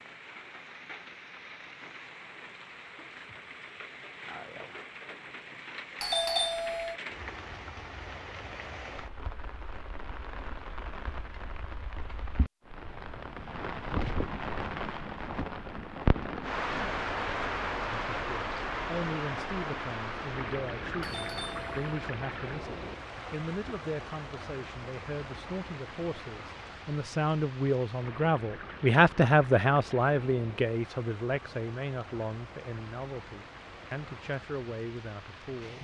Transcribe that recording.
Only when Steve returns will he go out shooting, then we shall have to listen. In the middle of their conversation they heard the snorting of horses and the sound of wheels on the gravel. We have to have the house lively and gay so that Alexei may not long for any novelty, and to chatter away without a fool.